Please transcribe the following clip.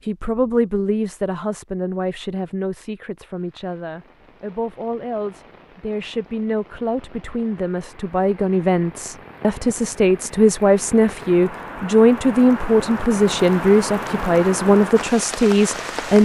He probably believes that a husband and wife should have no secrets from each other. Above all else, there should be no cloud between them as to bygone events. Left his estates to his wife's nephew, joined to the important position Bruce occupied as one of the trustees, and